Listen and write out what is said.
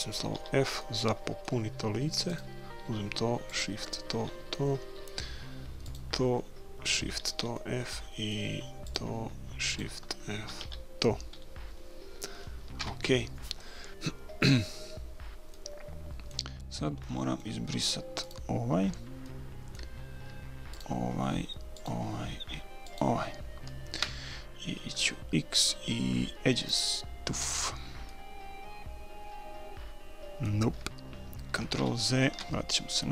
slovo F za popuniti to lice, uzmem to, shift to, shift to, F i to, shift F, to. Ok. Sad moram izbrisati ovaj i ovaj. I iću X i edges, tuf. Nope. Ctrl Z, vratit ćemo se